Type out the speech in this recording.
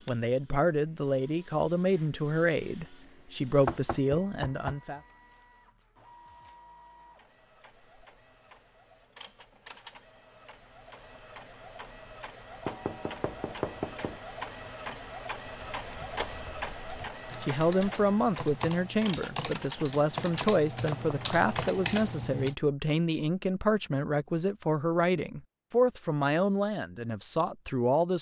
When they had parted, the lady called a maiden to her aid. She broke the seal and unfastened. She held him for a month within her chamber, but this was less from choice than for the craft that was necessary to obtain the ink and parchment requisite for her writing. Forth from my own land, and have sought through all this